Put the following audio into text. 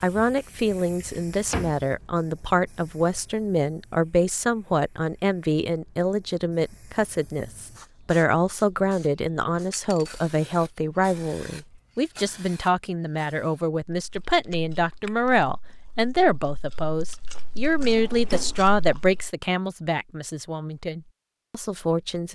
Ironic feelings in this matter on the part of Western men are based somewhat on envy and illegitimate cussedness, but are also grounded in the honest hope of a healthy rivalry. We've just been talking the matter over with Mr. Putney and Dr. Morrell, and they're both opposed. You're merely the straw that breaks the camel's back, Mrs. Wilmington. Also fortunes